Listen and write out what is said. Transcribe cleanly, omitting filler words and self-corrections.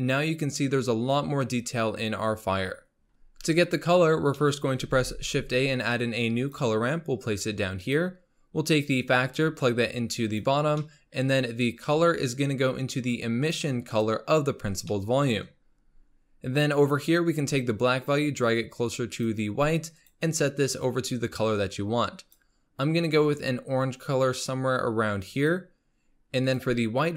Now you can see there's a lot more detail in our fire. To get the color, we're first going to press Shift A and add in a new color ramp. We'll place it down here. We'll take the factor, plug that into the bottom, and then the color is going to go into the emission color of the principled volume. And then over here, we can take the black value, drag it closer to the white, and set this over to the color that you want. I'm going to go with an orange color somewhere around here. And then for the white